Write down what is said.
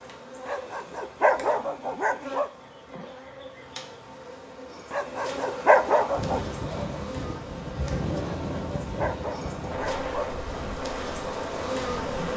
(no speech)